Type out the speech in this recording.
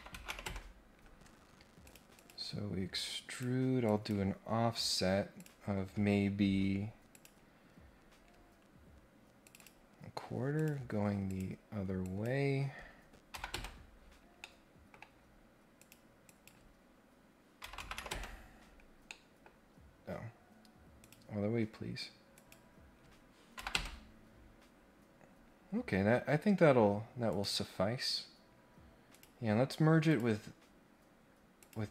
So we extrude, I'll do an offset of maybe 1/4 going the other way. No. Other way, please. Okay, I think that will suffice. Yeah, let's merge it with